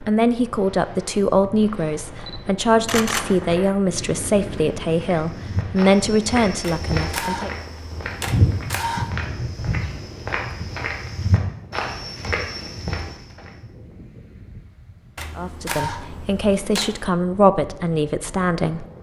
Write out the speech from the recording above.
And then he called up the 2 old Negroes and charged them to see their young mistress safely at Hay Hill, and then to return to Luckenough and take... after them, in case they should come and rob it and leave it standing.